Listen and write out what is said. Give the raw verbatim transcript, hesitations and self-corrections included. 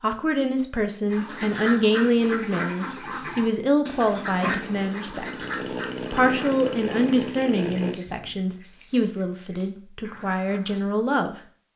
Awkward in his person and ungainly in his manners, he was ill qualified to command respect. Partial and undiscerning in his affections, he was little fitted to acquire general love.